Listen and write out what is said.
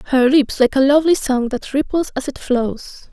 Her lips like a lovely song that ripples as it flows.